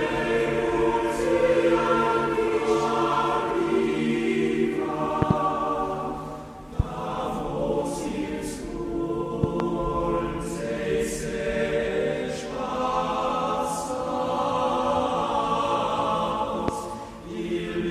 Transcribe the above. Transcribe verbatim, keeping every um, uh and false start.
(no speech)